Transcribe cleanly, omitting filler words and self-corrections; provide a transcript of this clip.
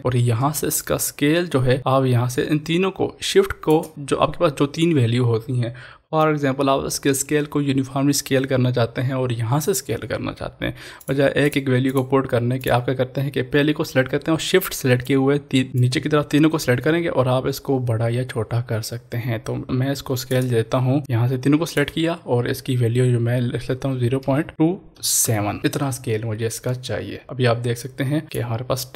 और यहाँ से इसका स्केल जो है आप यहाँ से इन तीनों को शिफ्ट को जो आपके पास जो 3 वैल्यू होती हैं, फॉर एग्जांपल आप इसके स्केल को यूनिफॉर्मली स्केल करना चाहते हैं और यहाँ से स्केल करना चाहते हैं, बजाय एक वैल्यू को पुट करने के आप क्या करते हैं कि पहले को सिलेक्ट करते हैं और शिफ्ट सेलेक्ट किए हुए नीचे की तरफ तीनों को सिलेक्ट करेंगे और आप इसको बड़ा या छोटा कर सकते हैं। तो मैं इसको स्केल देता हूँ, यहाँ से तीनों को सिलेक्ट किया और इसकी वैल्यू जो मैं लिख लेता हूँ 0.27। इतना स्केल मुझे इसका चाहिए। अभी आप देख सकते हैं कि हमारे पास